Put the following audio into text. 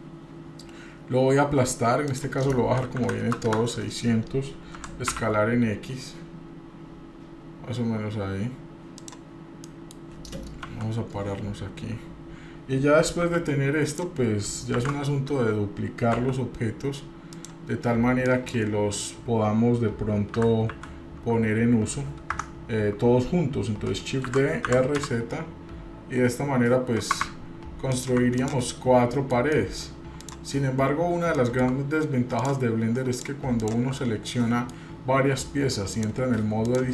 Lo voy a aplastar, en este caso lo voy a dejar como viene todo, 600, escalar en X, más o menos ahí. Vamos a pararnos aquí. Y ya después de tener esto, pues ya es un asunto de duplicar los objetos de tal manera que los podamos de pronto poner en uso todos juntos. Entonces Shift D, R, Z, y de esta manera pues construiríamos 4 paredes. Sin embargo, una de las grandes desventajas de Blender es que cuando uno selecciona varias piezas y entra en el modo edición,